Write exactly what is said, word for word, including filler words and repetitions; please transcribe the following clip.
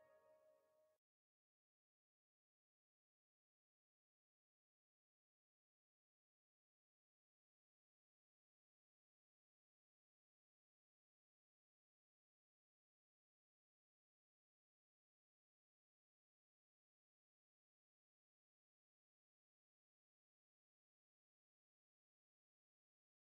(no speech)